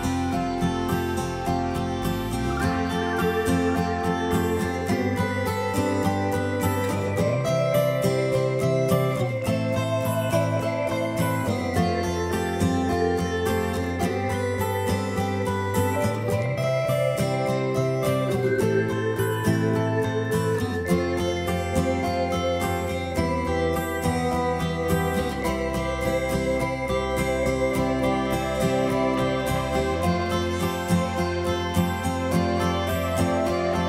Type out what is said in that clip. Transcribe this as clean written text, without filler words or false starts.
(no speech)